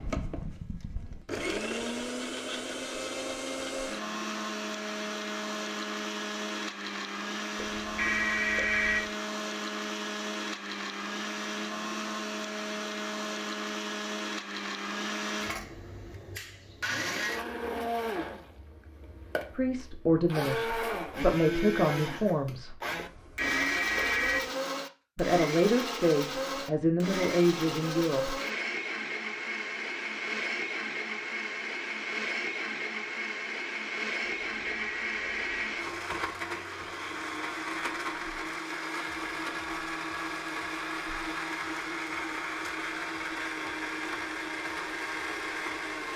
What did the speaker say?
Increased or diminished, but may take on new forms. But at a later stage, as in the Middle Ages in Europe,